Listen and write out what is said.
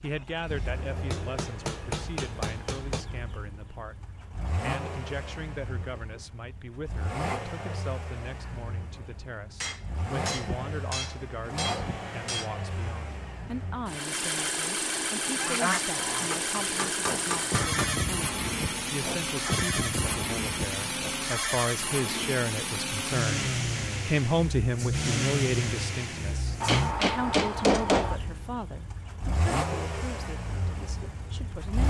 He had gathered that Effie's lessons were preceded by an early scamper in the park, and, conjecturing that her governess might be with her, he took himself the next morning to the terrace, whence he wandered on to the gardens and the walks beyond. And I was delighted, and equally upset from the compliments of his master. The essential sweetness of the whole affair, as far as his share in it was concerned, came home to him with humiliating distinctness. Accountable to nobody but her father, who perfectly approves the acquaintance, should put an end